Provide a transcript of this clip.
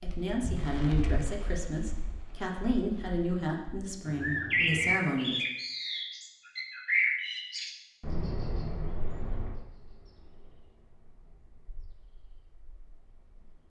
Nancy had a new dress at Christmas. Kathleen had a new hat in the spring in the ceremonies.